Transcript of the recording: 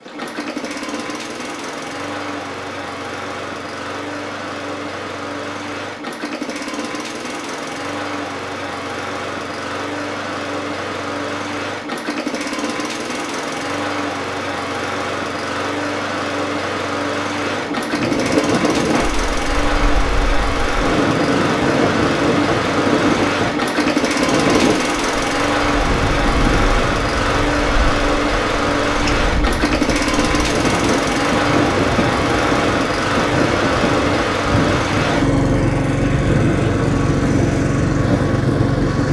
(no speech)